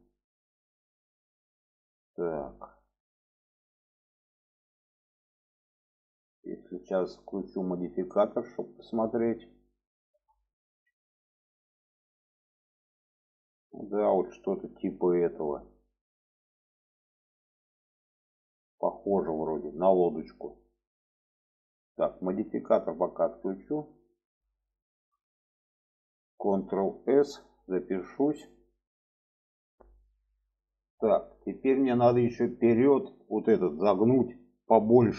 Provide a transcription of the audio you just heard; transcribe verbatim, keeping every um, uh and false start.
Так. Если сейчас включу модификатор, чтобы посмотреть. Да, вот что-то типа этого. Похоже вроде на лодочку. Так, модификатор пока отключу. контрол эс, запишусь. Так, теперь мне надо еще вперед вот этот загнуть побольше.